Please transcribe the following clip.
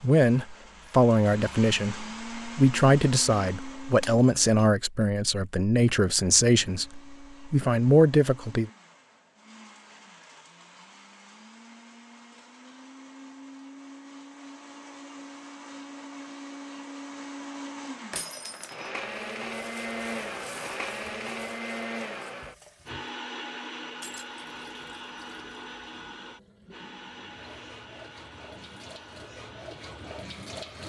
When, following our definition, we try to decide what elements in our experience are of the nature of sensations, we find more difficulty.